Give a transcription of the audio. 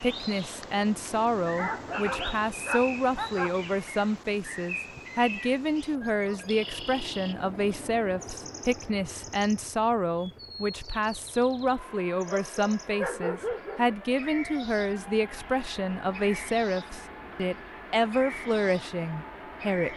Sickness and sorrow, which passed so roughly over some faces, had given to hers the expression of a seraph's. Sickness and sorrow, which passed so roughly over some faces, had given to hers the expression of a seraph's. It ever flourishing, Herrick.